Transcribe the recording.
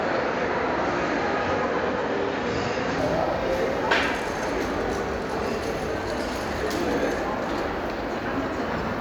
(no speech)